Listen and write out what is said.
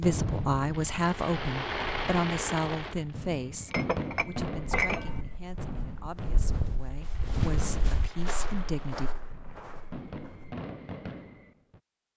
visible eye was half open, but on the sallow, thin face, which had been strikingly handsome in an obvious sort of way, was a peace and dignity.